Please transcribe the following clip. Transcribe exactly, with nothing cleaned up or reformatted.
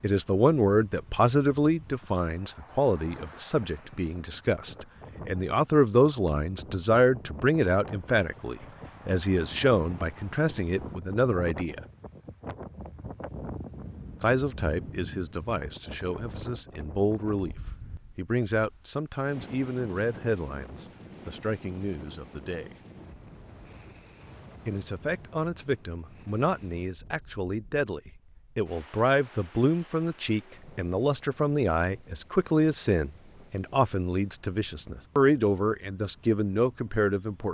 It is the one word that positively defines the quality of the subject being discussed, and the author of those lines desired to bring it out emphatically, as he has shown by contrasting it with another idea. Size of type is his device to show emphasis in bold relief. He brings out, sometimes even in red headlines, the striking news of the day. In its effect on its victim, monotony is actually deadly. It will drive the bloom from the cheek and the luster from the eye as quickly as sin, and often leads to viciousness, hurried over and thus given no comparative importance.